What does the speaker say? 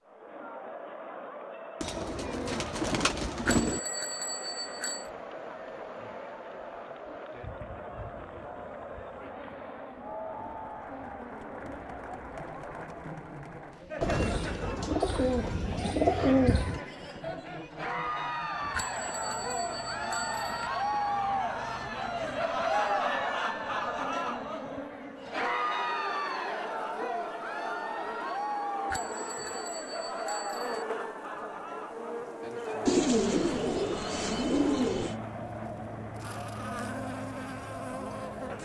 (no speech)